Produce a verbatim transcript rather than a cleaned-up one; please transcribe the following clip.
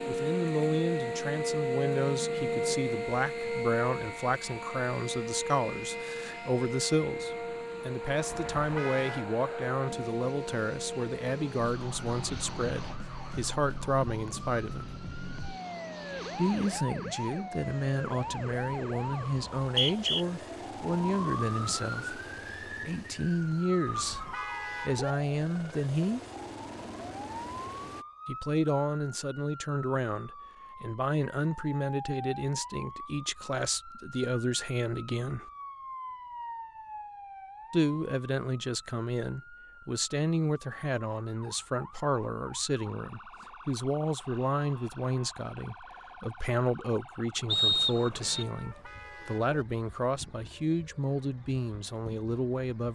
Within the mullioned and transomed windows he could see the black, brown, and flaxen crowns of the scholars over the sills. And to pass the time away he walked down to the level terrace where the abbey gardens once had spread, his heart throbbing in spite of him. Do you think, Jude, that a man ought to marry a woman his own age or one younger than himself? Eighteen years. As I am than he? He played on and suddenly turned around, and by an unpremeditated instinct each clasped the other's hand again. Sue, evidently just come in, was standing with her hat on in this front parlor or sitting room, whose walls were lined with wainscoting of paneled oak reaching from floor to ceiling, the latter being crossed by huge molded beams only a little way above